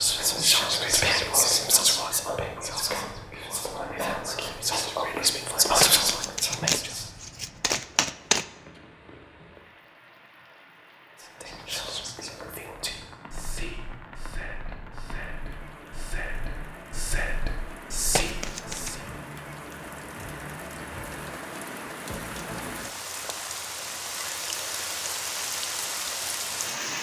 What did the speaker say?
(no speech)